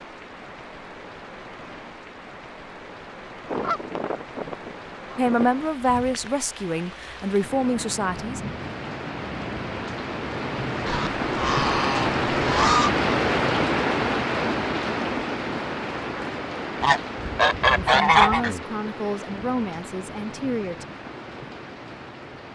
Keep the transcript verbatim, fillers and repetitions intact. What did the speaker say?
Became a member of various rescuing and reforming societies. And from dramas, chronicles, and romances anterior to